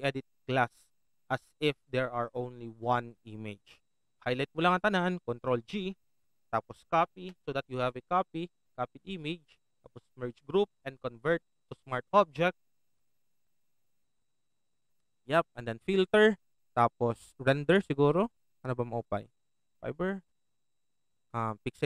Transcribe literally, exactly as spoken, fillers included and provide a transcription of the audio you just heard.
edit class as if there are only one image. Highlight mo lang ang tanan, control G, tapos copy so that you have a copy, copied image, tapos merge group and convert to smart object. Yep, and then filter, tapos render siguro. Ano ba maupay? Fiber, um, pixel